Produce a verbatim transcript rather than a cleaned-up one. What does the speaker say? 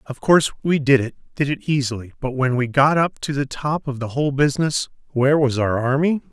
Of course, we did it, did it easily, but when we got up to the top of the whole business, where was our army?